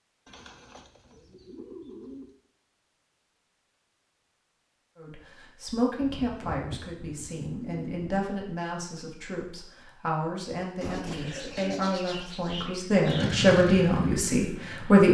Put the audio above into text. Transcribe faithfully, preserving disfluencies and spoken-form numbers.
Smoke and campfires could be seen, and indefinite masses of troops, ours and the enemy's. A R left flank was there, at Shevardino, you see, where the